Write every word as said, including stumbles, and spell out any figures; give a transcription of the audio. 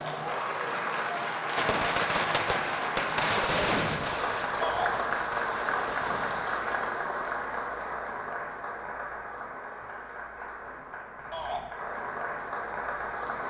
(no speech)